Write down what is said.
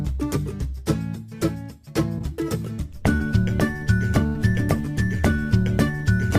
(no speech)